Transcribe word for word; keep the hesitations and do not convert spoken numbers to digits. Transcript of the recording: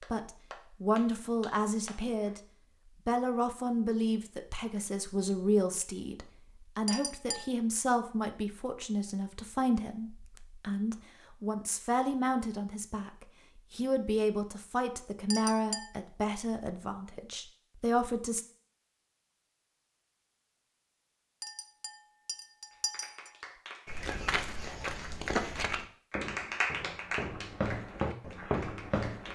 But, wonderful as it appeared, Bellerophon believed that Pegasus was a real steed, and hoped that he himself might be fortunate enough to find him, and, once fairly mounted on his back, he would be able to fight the Chimera at better advantage. They offered to